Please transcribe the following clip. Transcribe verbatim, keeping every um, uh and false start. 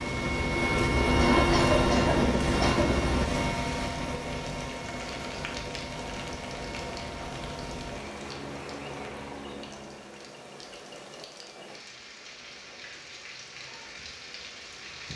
(no speech)